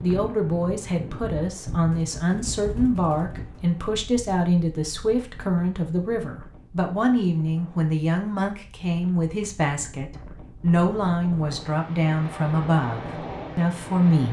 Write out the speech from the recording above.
The older boys had put us on this uncertain bark and pushed us out into the swift current of the river. But one evening, when the young monk came with his basket, no line was dropped down from above, enough for me.